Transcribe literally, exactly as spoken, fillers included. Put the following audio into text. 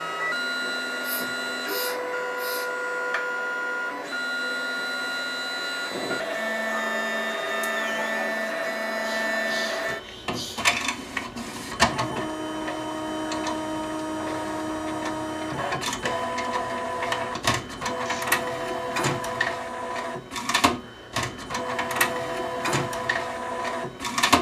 (no speech)